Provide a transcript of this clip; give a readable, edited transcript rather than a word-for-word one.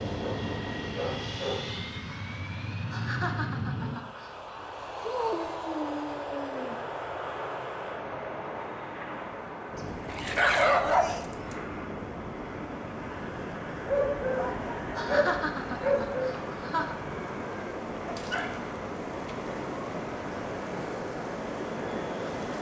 Hoy!